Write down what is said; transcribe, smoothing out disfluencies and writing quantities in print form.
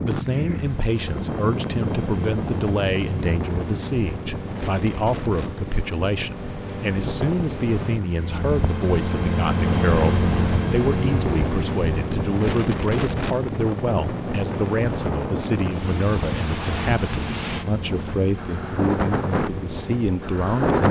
The same impatience urged him to prevent the delay and danger of a siege by the offer of capitulation, and as soon as the Athenians heard the voice of the Gothic herald, they were easily persuaded to deliver the greatest part of their wealth as the ransom of the city of Minerva and its inhabitants. Much afraid they threw him into the sea and drowned him.